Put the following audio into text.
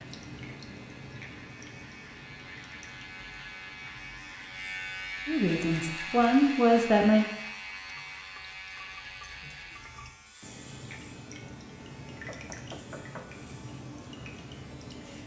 Maybe things. One was that my...